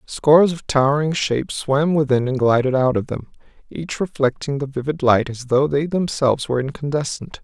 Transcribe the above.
Scores of towering shapes swam within and glided out of them, each reflecting the vivid light as though they themselves were incandescent.